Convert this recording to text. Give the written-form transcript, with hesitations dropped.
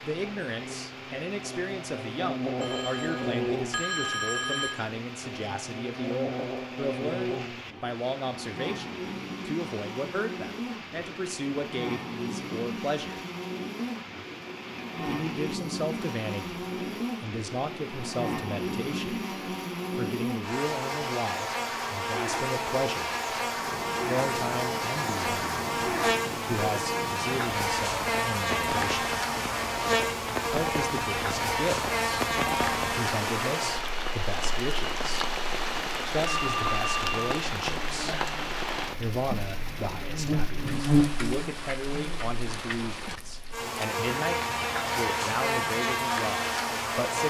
The ignorance and inexperience of the young are here plainly distinguishable from the cunning and sagacity of the old, who have learned by long observation to avoid what hurt them, and to pursue what gave ease or pleasure. He who gives himself to vanity, and does not give himself to meditation, forgetting the real aim of life, and grasping at pleasure, time envy him, who has exerted himself in meditation. Health is the greatest of gifts. Contentedness, the best riches. Trust is the best of relationships. Nirvana, the highest happiness. Who looketh tenderly on his bereavements, and at midnight will it down the grave of his love, but